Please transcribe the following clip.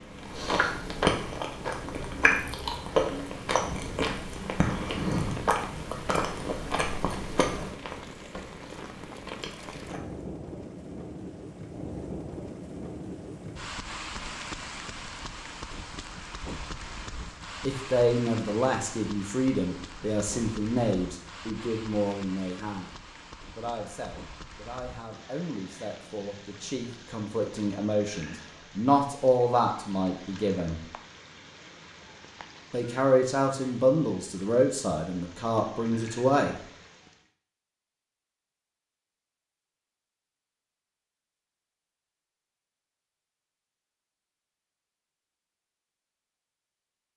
If they nevertheless give you freedom, they are simply knaves who give more than they have. But I have said that I have only set forth the chief conflicting emotions. Not all that might be given. They carry it out in bundles to the roadside and the cart brings it away.